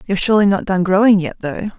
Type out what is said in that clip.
You're surely not done growing yet, though.